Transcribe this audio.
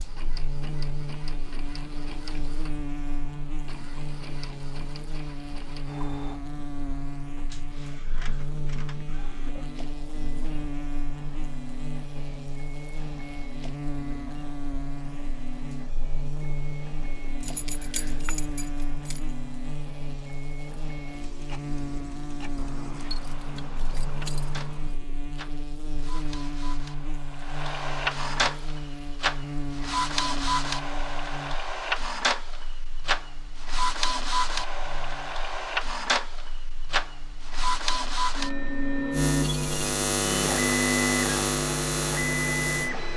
(no speech)